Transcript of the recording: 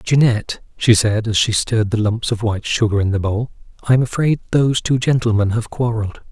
"Jeanette," she said as she stirred the lumps of white sugar in the bowl, "I'm afraid those two gentlemen have quarrelled."